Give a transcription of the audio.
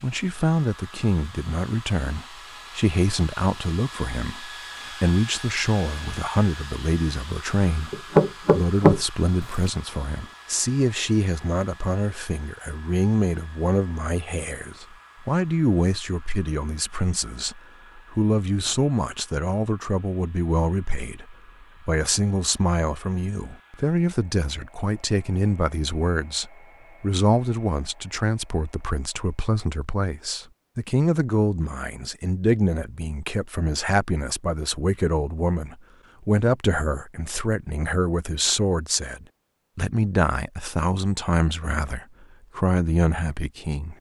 When she found that the king did not return, she hastened out to look for him, and reached the shore with 100 of the ladies of her train, loaded with splendid presents for him. "See if she has not upon her finger a ring made of one of my hairs. Why do you waste your pity on these princes, who love you so much that all their trouble would be well repaid by a single smile from you?" Fairy of the Desert, quite taken in by these words, resolved at once to transport the prince to a pleasanter place. The king of the gold mines, indignant at being kept from his happiness by this wicked old woman, went up to her and, threatening her with his sword, said, "Let me die 1,000 times rather," cried the unhappy king.